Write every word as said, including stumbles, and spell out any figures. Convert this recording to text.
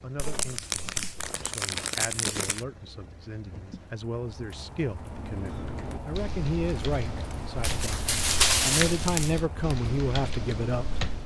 Another instance showing admirable alertness of these Indians, as well as their skill in canoeing. I reckon he is right, sighed the doctor. And may the time never come when he will have to give it up.